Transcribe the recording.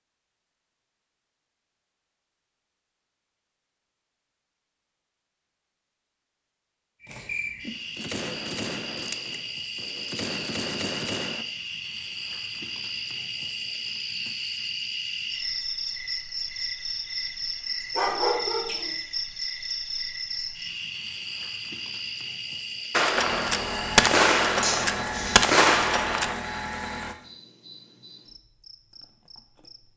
(no speech)